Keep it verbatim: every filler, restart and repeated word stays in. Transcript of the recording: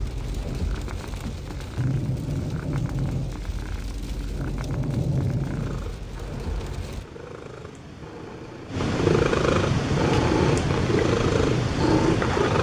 (no speech)